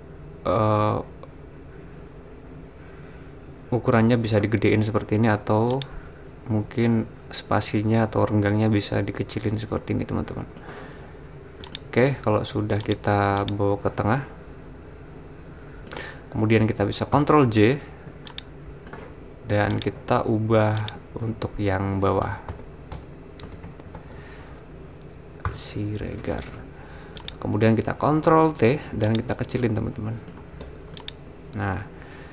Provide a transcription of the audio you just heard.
ukurannya bisa digedein seperti ini, atau mungkin spasinya atau renggangnya bisa dikecilin seperti ini teman-teman. Oke, kalau sudah kita bawa ke tengah, kemudian kita bisa Ctrl J dan kita ubah untuk yang bawah, Siregar. Kemudian kita Ctrl T dan kita kecilin teman-teman. Nah,